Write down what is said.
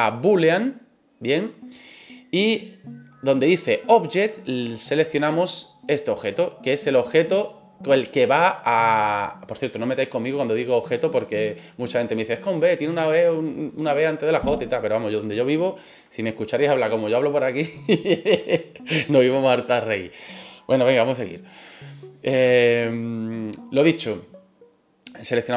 a boolean, bien, y donde dice object seleccionamos este objeto, que es el objeto el que va a... Por cierto, no metáis conmigo cuando digo objeto porque mucha gente me dice, es con B, tiene una B antes de la J y tal, pero vamos, donde yo vivo, si me escucharéis hablar como yo hablo por aquí, nos íbamos a hartar reír. Bueno, venga, vamos a seguir. Lo dicho, seleccionamos